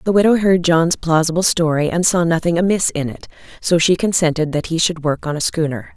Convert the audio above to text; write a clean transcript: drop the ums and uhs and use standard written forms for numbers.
The widow heard John's plausible story and saw nothing amiss in it, so she consented that he should work on a schooner.